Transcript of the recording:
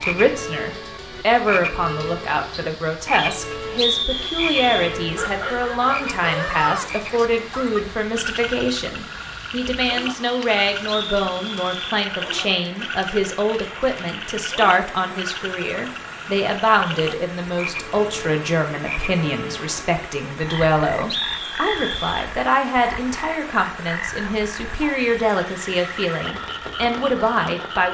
To Ritzner, ever upon the lookout for the grotesque, his peculiarities had for a long time past afforded food for mystification. He demands no rag nor bone nor plank of chain of his old equipment to start on his career. They abounded in the most ultra-German opinions respecting the duello. I replied that I had entire confidence in his superior delicacy of feeling, and would abide by